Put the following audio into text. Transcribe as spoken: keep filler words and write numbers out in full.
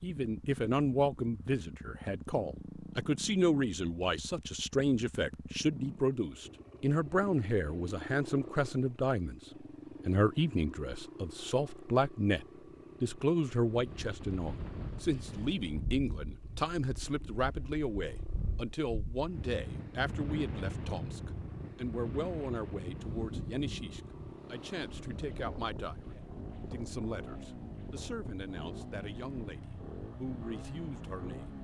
Even if an unwelcome visitor had called, I could see no reason why such a strange effect should be produced. In her brown hair was a handsome crescent of diamonds, and her evening dress of soft black net disclosed her white chest and arm. Since leaving England, time had slipped rapidly away, until one day after we had left Tomsk and were well on our way towards Yenishesk, I chanced to take out my diary, reading some letters. The servant announced that a young lady, who refused her name,